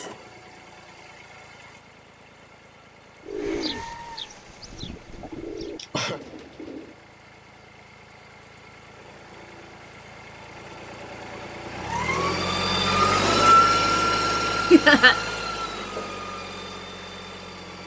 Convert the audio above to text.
(no speech)